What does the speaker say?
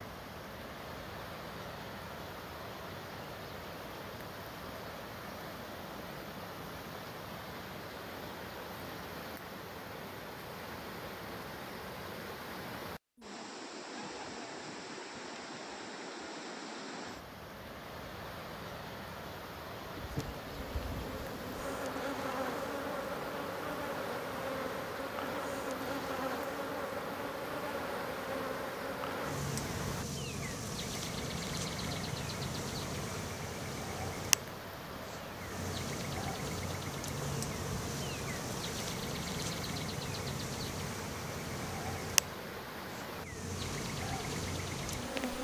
(no speech)